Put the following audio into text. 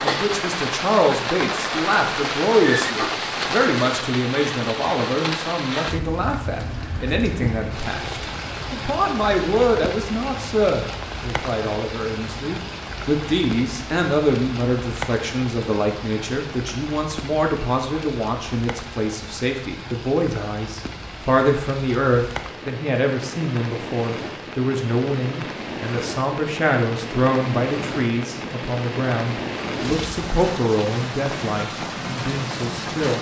at which Mr. Charles Bates laughed uproariously, very much to the amazement of Oliver, who saw nothing to laugh at, in anything that had passed. "Upon my word I was not, sir," replied Oliver, earnestly. With these, and other muttered reflections of the like nature, the Jew once more deposited the watch in its place of safety. The boy's eyes, farther from the earth than he had ever seen them before. There was no wind, and the sombre shadows thrown by the trees upon the ground looked sepulchral and deathlike in being so still.